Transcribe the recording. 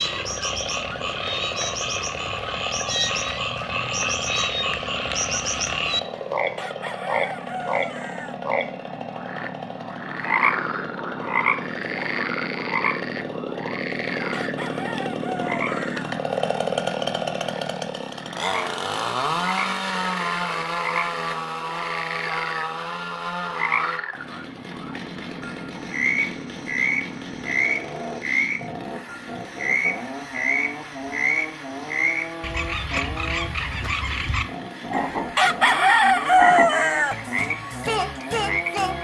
(no speech)